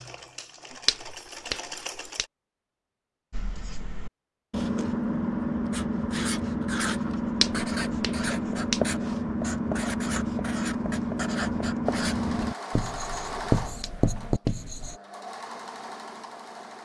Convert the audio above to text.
(no speech)